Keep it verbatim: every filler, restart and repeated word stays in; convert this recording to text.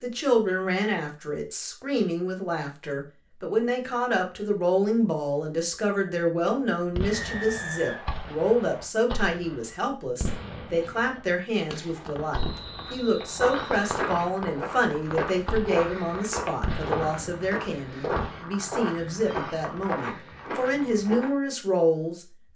The children ran after it, screaming with laughter, but when they caught up to the rolling ball and discovered their well-known mischievous Zip rolled up so tight he was helpless, they clapped their hands with delight. He looked so crestfallen and funny that they forgave him on the spot for the loss of their candy, to be seen of Zip at that moment, for in his numerous rolls